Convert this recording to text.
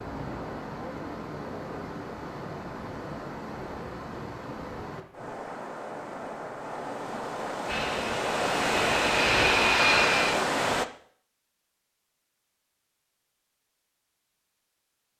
(no speech)